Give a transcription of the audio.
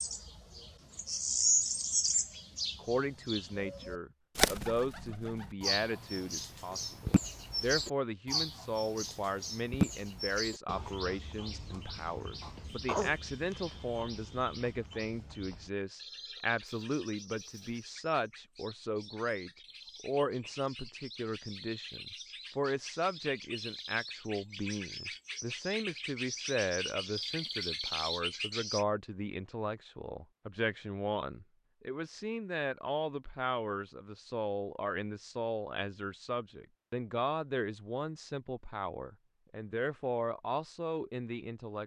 according to his nature, of those to whom beatitude is possible. Therefore, the human soul requires many and various operations and powers. But the accidental form does not make a thing to exist absolutely, but to be such or so great, or in some particular condition. For its subject is an actual being. The same is to be said of the sensitive powers with regard to the intellectual. Objection 1. It would seem that all the powers of the soul are in the soul as their subject. In God there is one simple power, and therefore also in the intellect